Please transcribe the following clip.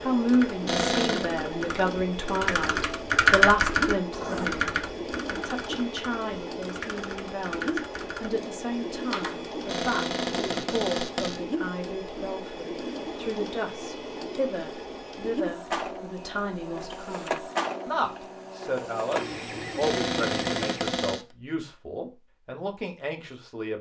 How moving to see there in the gathering twilight, the last glimpse of the moon, the touching chime of those evening bells, and at the same time the fact that it forced from the ivied belfry, through the dusk, hither, thither, with a tiny lost cry. "Now," said Alice, always ready to make herself useful, and looking anxiously